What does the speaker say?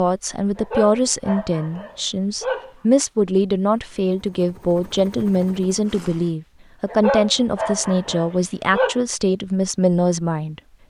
thoughts and with the purest intentions, Miss Woodley did not fail to give both gentlemen reason to believe a contention of this nature was the actual state of Miss Milner's mind.